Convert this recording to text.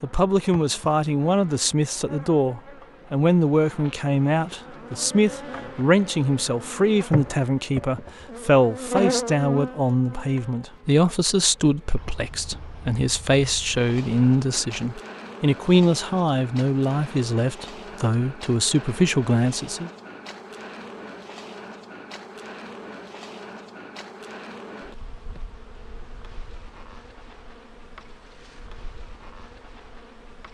The publican was fighting one of the smiths at the door, and when the workman came out, the smith, wrenching himself free from the tavern keeper, fell face downward on the pavement. The officer stood perplexed, and his face showed indecision. In a queenless hive no life is left, though to a superficial glance it seems.